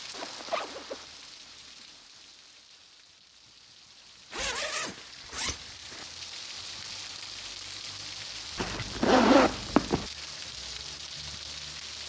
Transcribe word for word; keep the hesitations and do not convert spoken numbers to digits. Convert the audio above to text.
(no speech)